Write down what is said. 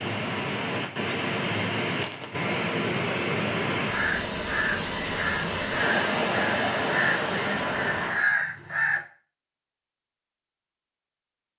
(no speech)